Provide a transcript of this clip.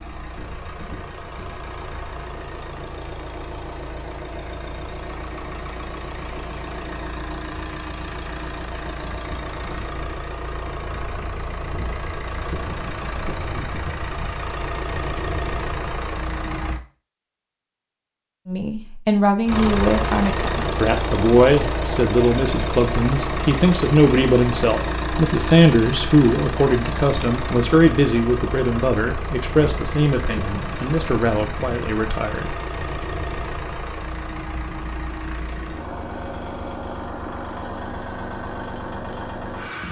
Me and rubbing me with arnica. Rapped the boy, said little Mrs. Clubkins. He thinks of nobody but himself. Mrs. Sanders, who, according to custom, was very busy with the bread and butter, expressed the same opinion, and Mr. Rout quietly retired.